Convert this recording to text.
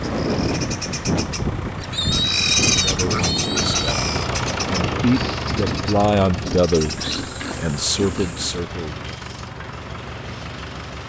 Never wants to stop, and feet that fly on feathers and serpent circles.